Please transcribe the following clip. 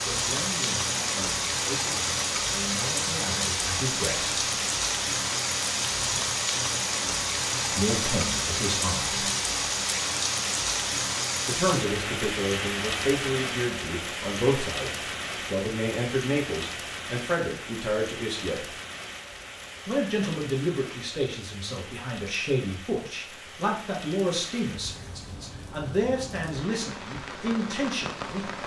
Sức khỏe. More pain at this time. The terms of this capitulation were faithfully adhered to on both sides. Bellarmine entered Naples, and Frederick retired to Ischia. When a gentleman deliberately stations himself behind a shady bush, like that Laura Stevenson, for instance, and there stands listening intentionally